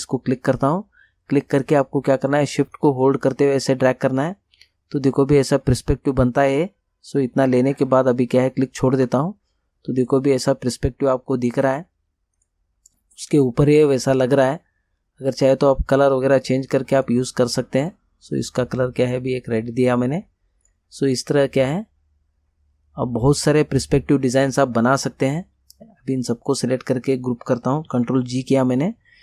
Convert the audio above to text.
इसको क्लिक करता हूँ। क्लिक करके आपको क्या करना है, शिफ्ट को होल्ड करते हुए ऐसे ड्रैग करना है। तो देखो भी ऐसा पर्सपेक्टिव बनता है। सो इतना लेने के बाद अभी क्या है, क्लिक छोड़ देता हूँ। तो देखो भी ऐसा पर्सपेक्टिव आपको दिख रहा है, उसके ऊपर ये वैसा लग रहा है। अगर चाहे तो आप कलर वगैरह चेंज करके आप यूज़ कर सकते हैं। सो इसका कलर क्या है, भी एक रेड दिया मैंने। सो इस तरह क्या है, अब बहुत सारे पर्सपेक्टिव डिज़ाइंस आप बना सकते हैं। अभी इन सबको सिलेक्ट करके ग्रुप करता हूँ, Ctrl G किया मैंने।